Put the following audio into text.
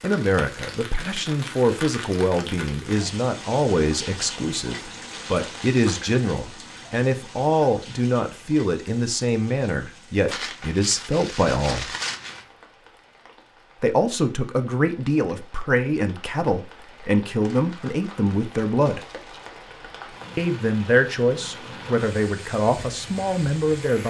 In America, the passion for physical well-being is not always exclusive, but it is general. And if all do not feel it in the same manner, yet it is felt by all. They also took a great deal of prey and cattle, and killed them and ate them with their blood. Gave them their choice, whether they would cut off a small member of their